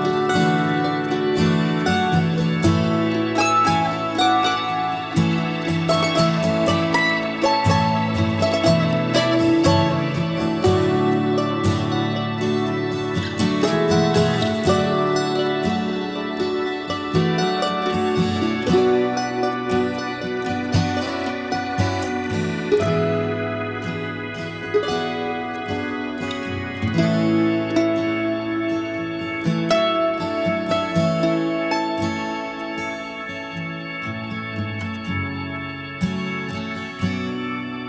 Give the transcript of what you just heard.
(no speech)